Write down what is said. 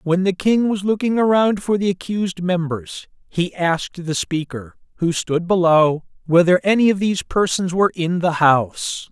When the king was looking around for the accused members, he asked the speaker, who stood below, whether any of these persons were in the house.